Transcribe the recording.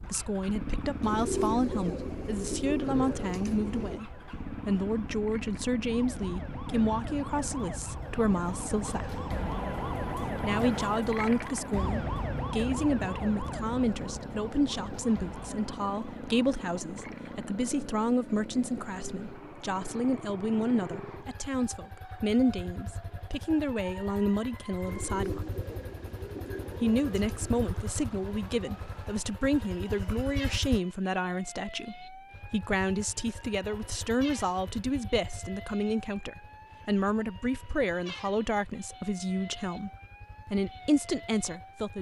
Gascoigne had picked up Miles' fallen helmet as the Sieur de la Montagne moved away, and Lord George and Sir James Lee came walking across the lists to where Miles still sat. Now he jogged along with Gascoigne, gazing about him with calm interest at open shops and booths and tall, gabled houses, at the busy throng of merchants and craftsmen, jostling and elbowing one another, at townsfolk, men and dames, picking their way along the muddy kennel of the sidewalk. He knew the next moment the signal would be given that was to bring him either glory or shame from that iron statue. He ground his teeth together with stern resolve to do his best in the coming encounter, and murmured a brief prayer in the hollow darkness of his huge helm. And in instant answer felt the